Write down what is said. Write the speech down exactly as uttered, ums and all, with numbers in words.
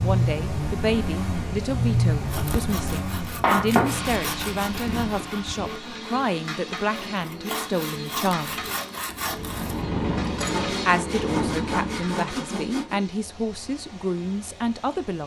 One day, the baby, little Vito, was missing, and in hysterics she ran to her husband's shop, crying that the Black Hand had stolen the child. As did also Captain Battersby and his horses, grooms and other belongings.